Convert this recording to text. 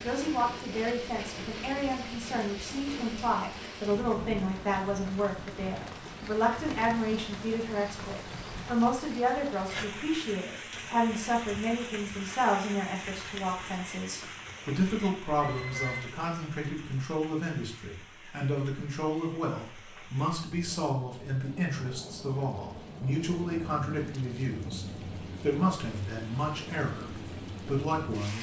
Josie walked to the very fence with an airy unconcern which seemed to imply that a little thing like that wasn't worth the dare. Reluctant admiration greeted her exploit, for most of the other girls could appreciate it, having suffered many things themselves in their efforts to walk fences. The difficult problems of the concentrated control of industry and of the control of wealth must be solved in the interests of all mutually contradicting views. There must have been much error, but what one